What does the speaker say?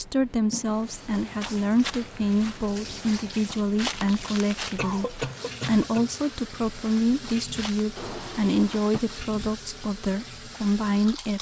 understood themselves and had learned to think both individually and collectively, and also to properly distribute and enjoy the products of their combined efforts.